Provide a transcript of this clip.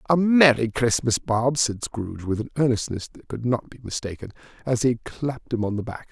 "A Merry Christmas, Bob," said Scrooge, with an earnestness that could not be mistaken, as he clapped him on the back.